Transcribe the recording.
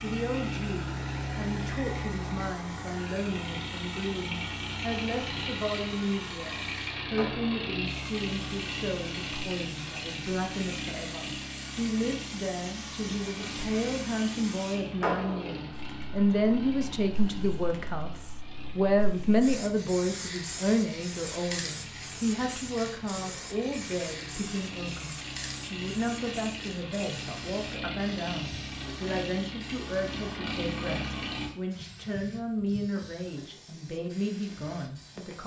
The old Duke, having tortured his mind by loneliness and gloom, had left the volume easier, hoping it would instill into his soul the poison that would blacken it forever. He lived there till he was a pale, handsome boy of 9 years, and then he was taken to the workhouse, where, with many other boys of his own age or older, he had to work hard all day picking oakum. She would not go back to her bed, but walked up and down, till I ventured to urge her to take rest, when she turned on me in a rage, and bade me be gone.